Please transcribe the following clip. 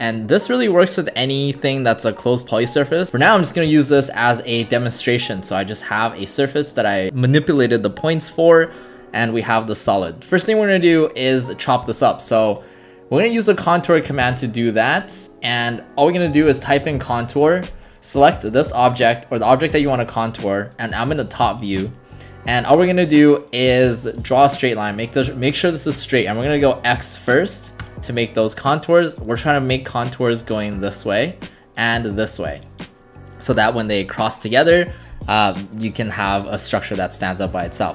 And this really works with anything that's a closed poly surface. For now, I'm just going to use this as a demonstration. So I just have a surface that I manipulated the points for, and we have the solid. First thing we're going to do is chop this up. So we're going to use the contour command to do that. And all we're going to do is type in contour, select this object or the object that you want to contour, and I'm in the top view. And all we're going to do is draw a straight line, make sure this is straight. And we're going to go X first to make those contours. We're trying to make contours going this way and this way, so that when they cross together, you can have a structure that stands up by itself.